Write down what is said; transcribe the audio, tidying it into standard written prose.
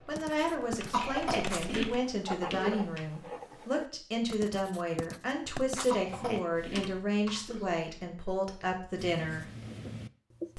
When the matter was explained to him, he went into the dining room, looked into the dumbwaiter, untwisted a cord, and arranged the weight, and pulled up the dinner.